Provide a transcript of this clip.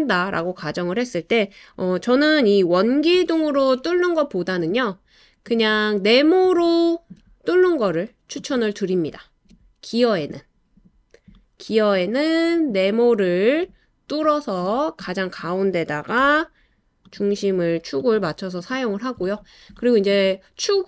한다라고 가정을 했을 때 저는 이 원기둥으로 뚫는 것보다는요. 그냥 네모로 뚫는 거를 추천을 드립니다. 기어에는 네모를 뚫어서 가장 가운데다가 중심을 축을 맞춰서 사용을 하고요. 그리고 이제 축